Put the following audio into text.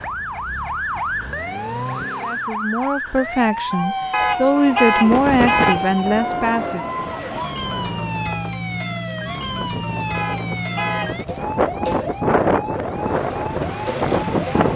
Chess is more of perfection, so is it more active and less passive?